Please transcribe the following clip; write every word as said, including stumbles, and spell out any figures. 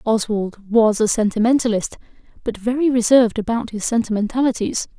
Oswald was a sentimentalist, but very reserved about his sentimentalities.